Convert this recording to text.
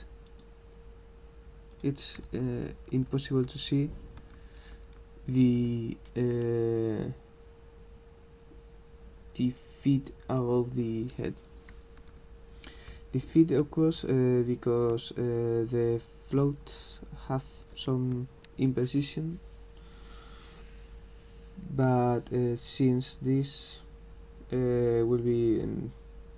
it's impossible to see the feet above the head. The feet occurs because the floats have some imprecision, but since this will be